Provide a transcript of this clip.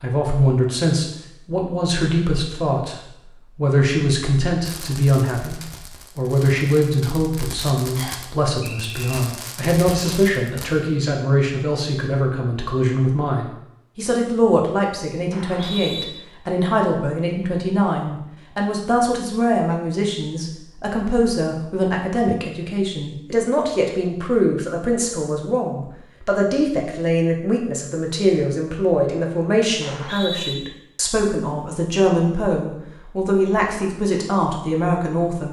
I've often wondered since, what was her deepest thought, whether she was content to be unhappy, or whether she lived in hope of some blessedness beyond. I had no suspicion that Turkey's admiration of Elsie could ever come into collision with mine. He studied law at Leipzig in 1828 and in Heidelberg in 1829, and was thus what is rare among musicians, a composer with an academic education. It has not yet been proved that the principle was wrong, but the defect lay in the weakness of the materials employed in the formation of the parachute, spoken of as the German poem, although he lacks the exquisite art of the American author.